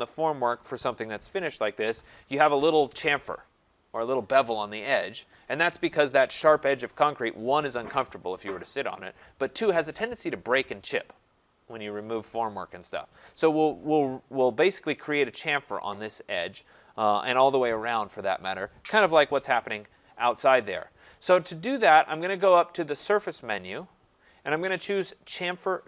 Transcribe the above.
the formwork for something that's finished like this, you have a little chamfer or a little bevel on the edge, and that's because that sharp edge of concrete, 1, is uncomfortable if you were to sit on it, but 2, has a tendency to break and chip when you remove formwork and stuff. So we'll basically create a chamfer on this edge and all the way around for that matter, kind of like what's happening outside there. So to do that, I'm going to go up to the surface menu and I'm going to choose chamfer